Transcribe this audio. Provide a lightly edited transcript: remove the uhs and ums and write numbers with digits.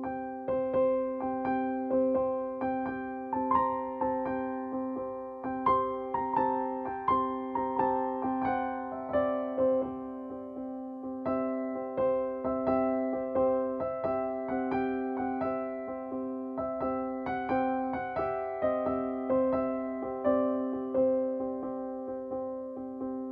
(no speech)